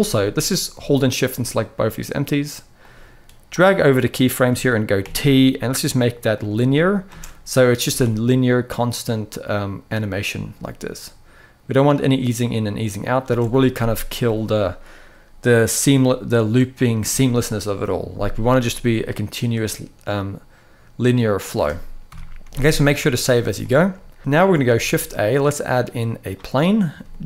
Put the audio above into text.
Also, let's just hold and shift and select both these empties. Drag over the keyframes here and go T, and let's just make that linear. So it's just a linear constant animation like this. We don't want any easing in and easing out. That'll really kind of kill the looping seamlessness of it all. Like we want it just to be a continuous linear flow. Okay, so make sure to save as you go. Now we're going to go Shift A. Let's add in a plane.